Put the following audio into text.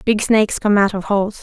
Big snakes come out of holes.